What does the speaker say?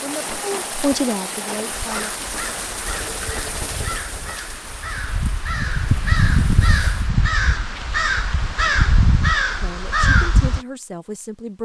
pointed out the great power. She contented herself with simply